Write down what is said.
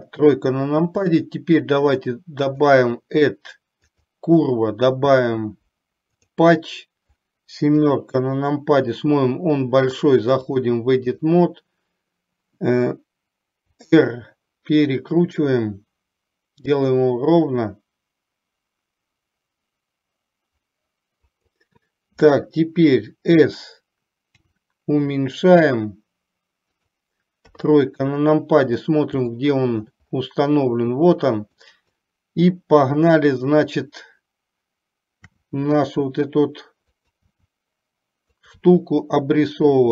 Тройка на нампаде. Теперь давайте добавим add курва, добавим patch. Семерка на нампаде. Смотрим, он большой. Заходим в Edit Mode. R перекручиваем. Делаем его ровно. Так, теперь S уменьшаем. Тройка на нампаде. Смотрим, где он установлен. Вот он. И погнали, значит, нашу вот эту вот штуку обрисовывать.